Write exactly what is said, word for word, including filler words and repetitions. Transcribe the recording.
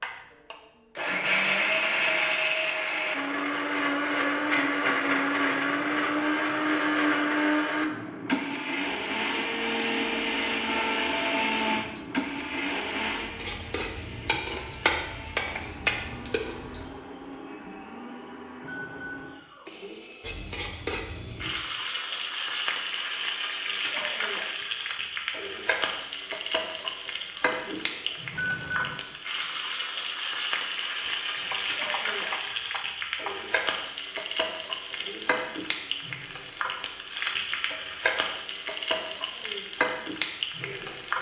(no speech)